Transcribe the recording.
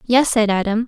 Yes, said Adam.